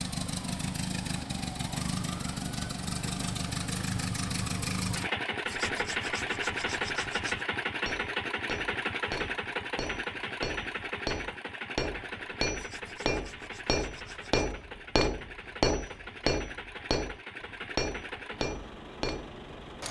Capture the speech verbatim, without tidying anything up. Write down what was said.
(no speech)